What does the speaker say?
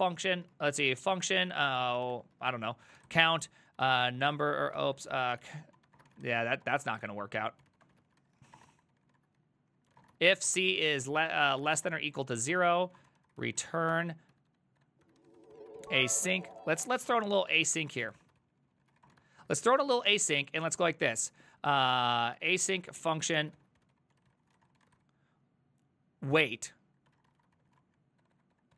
function. Let's see, function. I don't know. Count number. Or oops. Yeah, that's not gonna work out. If C is less than or equal to 0, return async. Let's throw in a little async here. Let's throw in a little async, and let's go like this. Async function wait.